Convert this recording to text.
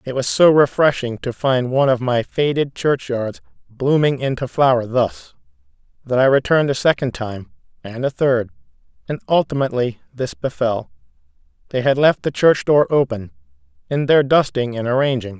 It was so refreshing to find one of my faded churchyards blooming into flower thus, that I returned a second time, and a third, and ultimately this befell. They had left the church door open, in their dusting and arranging,